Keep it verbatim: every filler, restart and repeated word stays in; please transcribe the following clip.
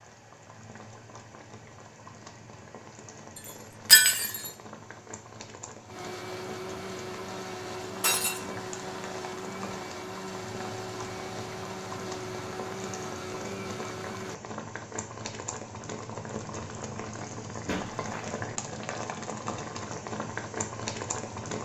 (no speech)